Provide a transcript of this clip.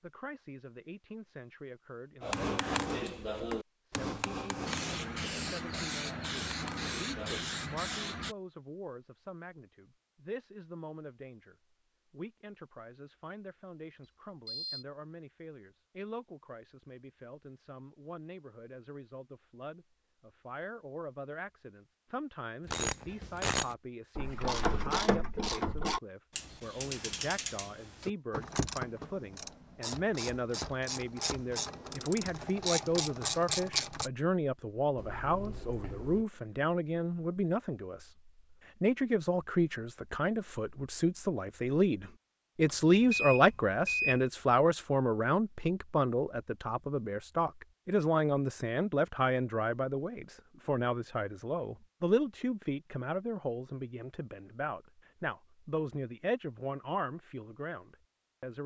The crises of the 18th century occurred in the 1780s and 1792, these dates marking the close of wars of some magnitude. This is the moment of danger. Weak enterprises find their foundations crumbling, and there are many failures. A local crisis may be felt in some one neighborhood as a result of flood, of fire, or of other accidents. Sometimes the seaside poppy is seen growing high up the face of the cliff, where only the jackdaw and seabird can find a footing, and many another plant may be seen there. If we had feet like those of the starfish, a journey up the wall of a house, over the roof, and down again would be nothing to us. Nature gives all creatures the kind of foot which suits the life they lead. Its leaves are like grass, and its flowers form a round pink bundle at the top of a bare stalk. It is lying on the sand, left high and dry by the waves, for now the tide is low. The little tube feet come out of their holes and begin to bend about. Now, those near the edge of one arm feel the ground. As a